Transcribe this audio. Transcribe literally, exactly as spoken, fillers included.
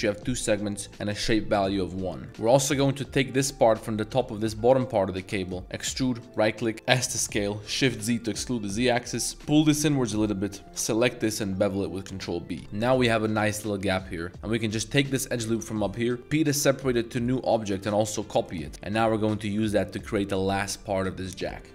you have two segments and a shape value of one. We're also going to take this part from the top of this bottom part of the cable, extrude, right click, S to scale, shift Z to exclude the Z axis, pull this inwards a little bit, select this and bevel it with control B. Now we have a nice little gap here, and we can just take this edge loop from up here, P to separate it to new object and also copy it. And now we're going to use that to create the last part of this jack.